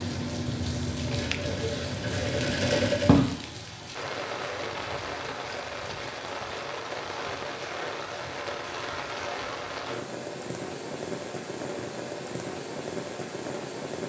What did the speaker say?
(no speech)